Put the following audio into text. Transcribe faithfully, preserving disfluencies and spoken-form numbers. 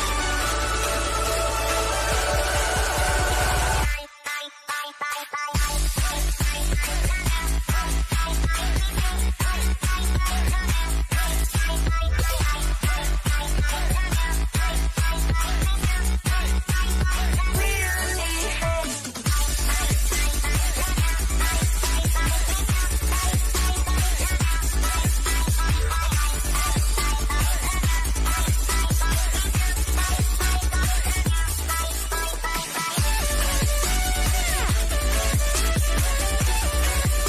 (no speech)